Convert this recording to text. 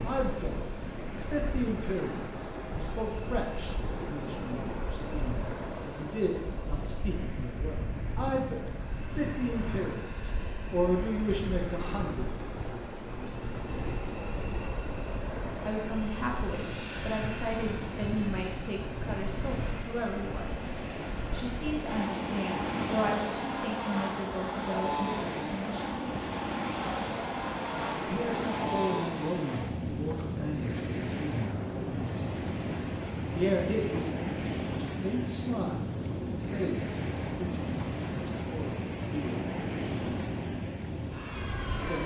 I've got 15 periods. I spoke French, which you did not speak very well. I've got 15 periods. Or do you wish to make it 100? I was only half awake, but I decided that he might take Cutter's soul, whoever he was. She seemed to understand, though I was too faint and miserable to go into explanations. Here sat Solomon alone, more companions with the king all by himself. Pierre hid his face, which a faint smile faded his features, which a horror feared.